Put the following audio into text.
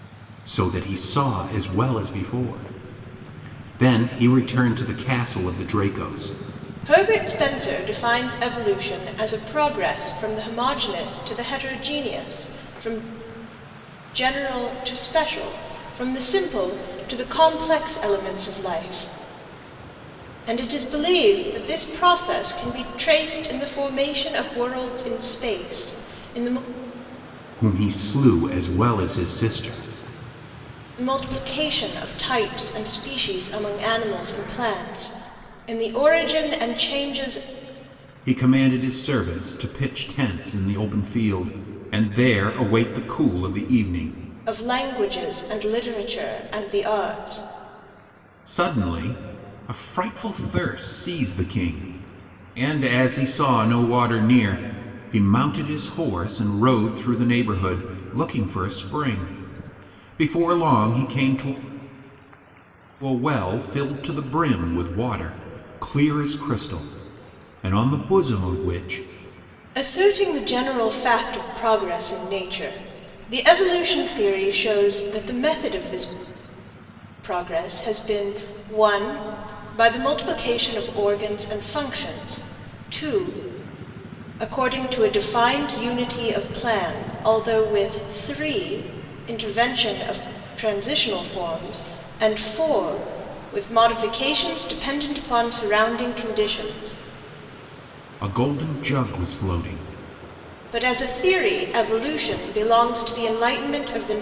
so that he saw as well as before. Then he returned to the castle of the Dracos. Herbert Spencer defines evolution as a progress from the homogeneous to the heterogeneous, from general to special, from the simple to the complex elements of life. And it is believed that this process can be traced in the formation of worlds in space, in the whom he slew as well as his sister. The multiplication of types and species among animals and plants, in the origin and changes. He commanded his servants to pitch tents in the open field, and there await the cool of the evening. Of languages and literature and the arts. Suddenly, a frightful thirst seized the king, and as he saw no water near, he mounted his horse and rode through the neighborhood, looking for a spring. Before long he came to a well filled to the brim with water, clear as crystal, and on the bosom of which, asserting the general fact of progress in nature, the evolution theory shows that the method of this progress has been 1. By the multiplication of organs and functions, 2. According to a defined unity of plan, although with 3. Intervention of transitional forms, and 4. With modifications dependent upon surrounding conditions. A golden jug was floating. But as a theory, evolution belongs to the enlightenment of the